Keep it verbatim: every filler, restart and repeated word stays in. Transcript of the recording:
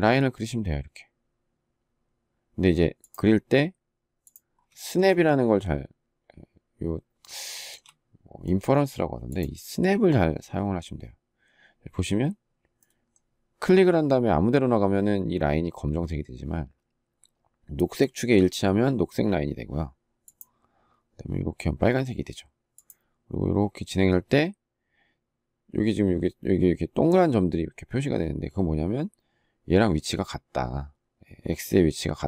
라인을 그리시면 돼요. 이렇게. 근데 이제 그릴 때 스냅이라는 걸 잘, 요 뭐 인퍼런스라고 하던데 이 스냅을 잘 사용을 하시면 돼요. 보시면 클릭을 한 다음에 아무데로 나가면은 이 라인이 검정색이 되지만 녹색 축에 일치하면 녹색 라인이 되고요. 그다음에 이렇게 하면 빨간색이 되죠. 그리고 이렇게 진행할 때 여기 지금 여기 여기 이렇게 동그란 점들이 이렇게 표시가 되는데 그건 뭐냐면 얘랑 위치가 같다. X의 위치가 같다.